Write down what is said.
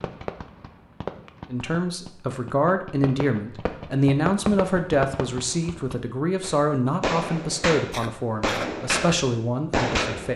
in terms of regard and endearment, and the announcement of her death was received with a degree of sorrow not often bestowed upon a foreigner, especially one of a different faith.